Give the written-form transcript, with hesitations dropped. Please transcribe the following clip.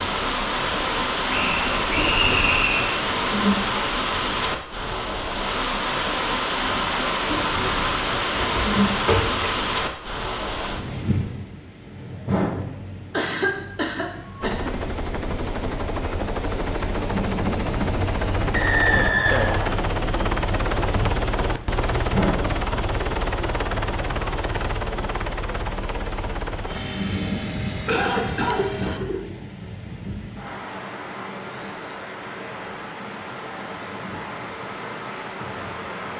(no speech)